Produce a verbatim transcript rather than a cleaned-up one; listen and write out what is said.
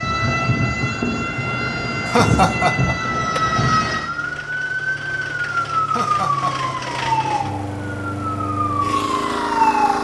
(no speech)